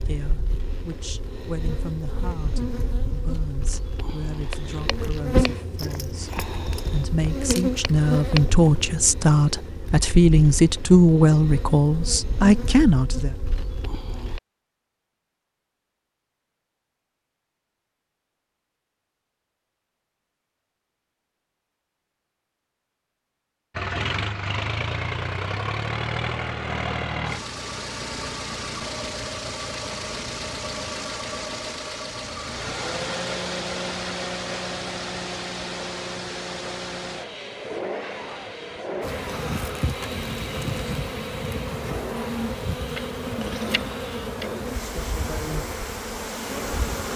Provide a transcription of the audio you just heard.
air, which, welling from the heart, burns where its drop corrosive falls, and makes each nerve in torture start at feelings it too well recalls. I cannot then